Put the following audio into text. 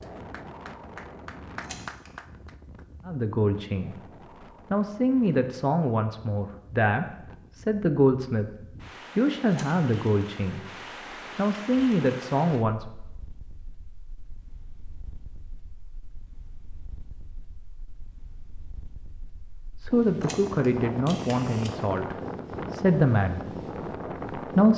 And the gold chain. Now sing me that song once more. There, said the goldsmith, you shall have the gold chain. Now sing me that song once more. So the pickle curry did not want any salt, said the man. Now